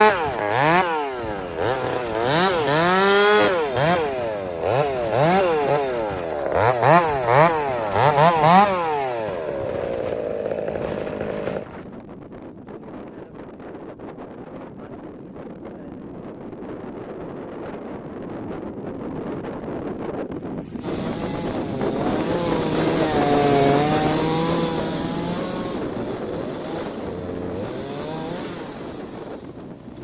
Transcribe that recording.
(no speech)